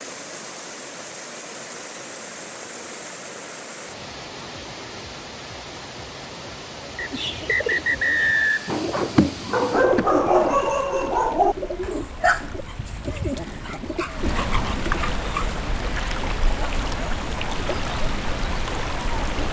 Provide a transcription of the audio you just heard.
(no speech)